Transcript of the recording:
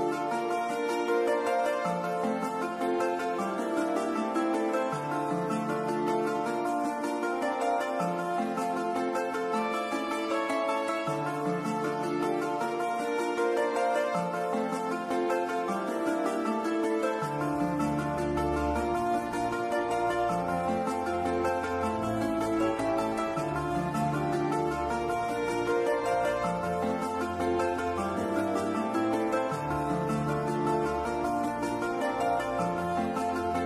(no speech)